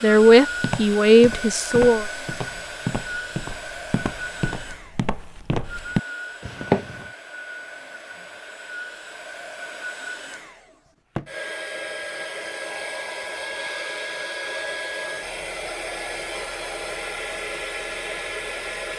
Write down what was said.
Therewith he waved his sword.